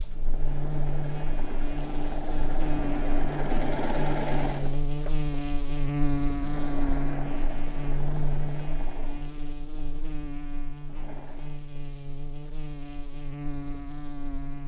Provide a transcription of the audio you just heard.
(no speech)